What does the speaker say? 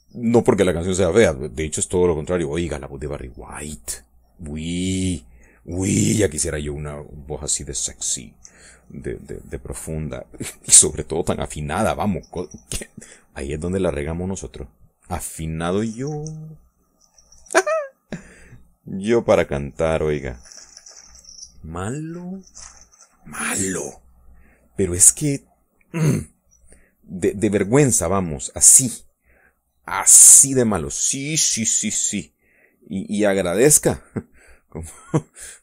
No porque la canción sea fea, de hecho es todo lo contrario. Oiga, la voz de Barry White. Uy, ya quisiera yo una voz así de sexy, de profunda, y sobre todo tan afinada, vamos. Ahí es donde la regamos nosotros. Afinado yo. Yo para cantar, oiga. Malo. Pero es que... De vergüenza, vamos, así de malo. Sí. Y agradezca,